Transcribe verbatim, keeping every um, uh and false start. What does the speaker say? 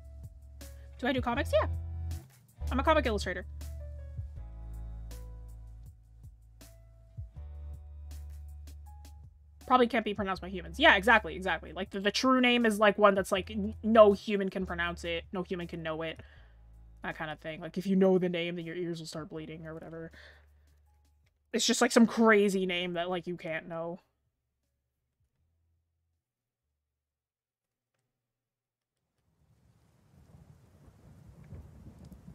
Do I do comics? Yeah. I'm a comic illustrator. Probably can't be pronounced by humans. Yeah, exactly, exactly. Like, the, the true name is, like, one that's, like, no human can pronounce it. No human can know it. That kind of thing. Like, if you know the name, then your ears will start bleeding or whatever. It's just, like, some crazy name that, like, you can't know.